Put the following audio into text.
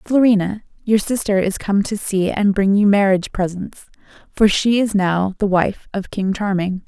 Florina, your sister is come to see and bring you marriage presents, for she is now the wife of King Charming."